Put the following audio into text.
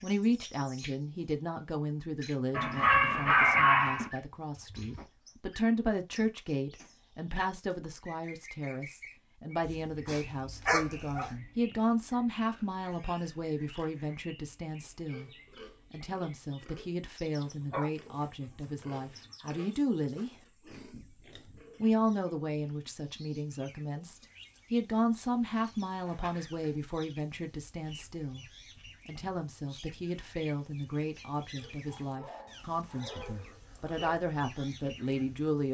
When he reached Allington he did not go in through the village and up to the front of the small house by the cross street, but turned by the church gate and passed over the squire's terrace, and by the end of the great house through the garden. He had gone some half mile upon his way before he ventured to stand still and tell himself that he had failed in the great object of his life. "How do you do, Lily?" We all know the way in which such meetings are commenced. He had gone some half mile upon his way before he ventured to stand still and tell himself that he had failed in the great object of his life. Conference with her. But it either happened that Lady Julia